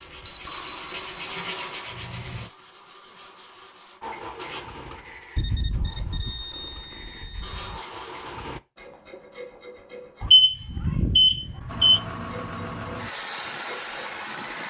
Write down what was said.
(no speech)